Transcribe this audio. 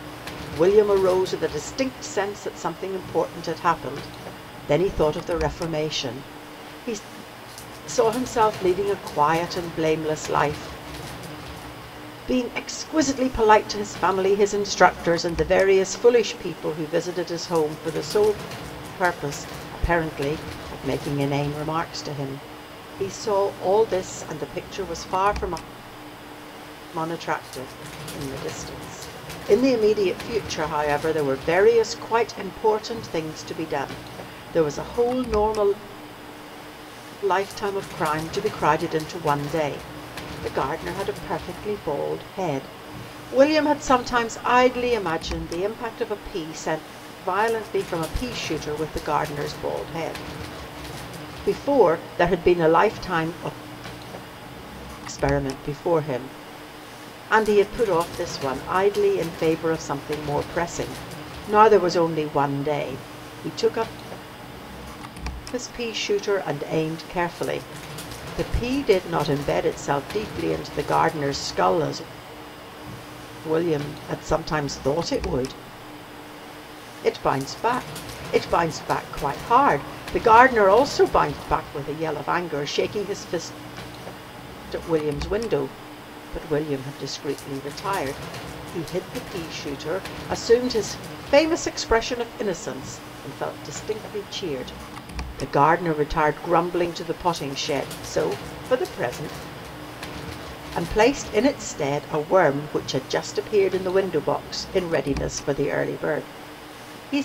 William arose with a distinct sense that something important had happened. Then he thought of the Reformation. He saw himself leading a quiet and blameless life, being exquisitely polite to his family, his instructors, and the various foolish people who visited his home for the sole purpose, apparently, of making inane remarks to him. He saw all this, and the picture was far from unattractive in the distance. In the immediate future, however, there were various quite important things to be done. There was a whole normal lifetime of crime to be crowded into one day. The gardener had a perfectly bald head. William had sometimes idly imagined the impact of a pea sent violently from a pea shooter with the gardener's bald head. Before, there had been a lifetime of experiment before him, and he had put off this one idly in favour of something more pressing. Now there was only one day. He took up his pea shooter and aimed carefully. The pea did not embed itself deeply into the gardener's skull as William had sometimes thought it would. It bounced back. It bounced back quite hard. The gardener also bounced back with a yell of anger, shaking his fist at William's window. But William had discreetly retired. He hid the pea shooter, assumed his famous expression of innocence, and felt distinctly cheered. The gardener retired grumbling to the potting shed, so, for the present, and placed in its stead a worm which had just appeared in the window box in readiness for the early bird.